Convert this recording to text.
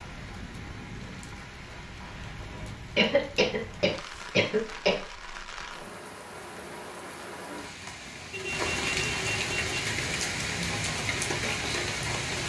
(no speech)